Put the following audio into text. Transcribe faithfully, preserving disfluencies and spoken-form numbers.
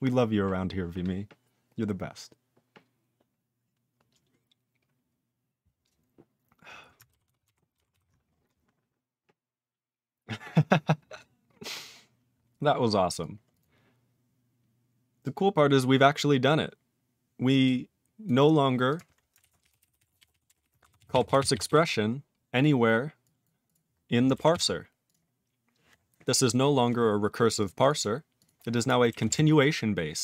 We love you around here, Vimy. You're the best. That was awesome. The cool part is we've actually done it. We no longer call parse expression anywhere in the parser. This is no longer a recursive parser. It is now a continuation-based